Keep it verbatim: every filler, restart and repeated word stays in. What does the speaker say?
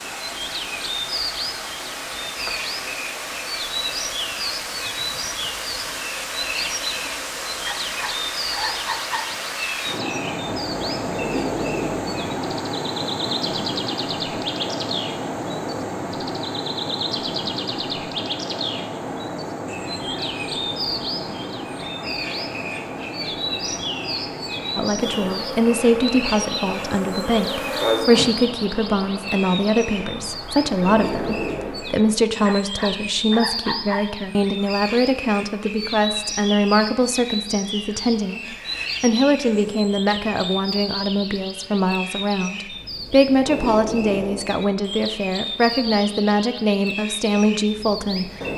Like a drawer in the safety deposit vault under the bank, where she could keep her bonds and all the other papers, such a lot of them, that Mister Chalmers told her she must keep very carefully, and an elaborate account of the bequest and the remarkable circumstances attending it, and Hillerton became the mecca of wandering automobiles for miles around. Big metropolitan dailies got wind of the affair, recognized the magic name of Stanley G. Fulton,